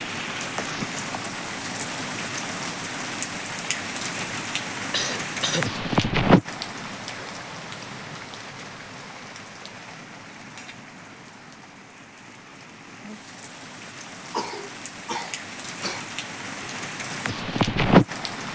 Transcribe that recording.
(no speech)